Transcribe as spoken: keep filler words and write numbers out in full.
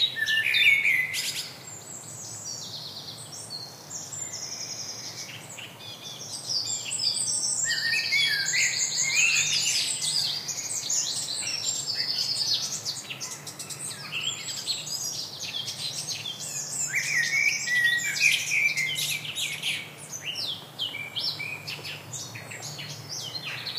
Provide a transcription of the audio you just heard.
(no speech)